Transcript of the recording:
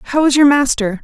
How is your master?